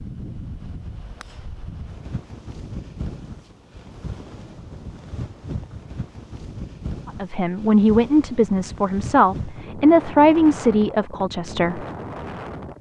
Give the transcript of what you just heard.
Of him when he went into business for himself in the thriving city of Colchester.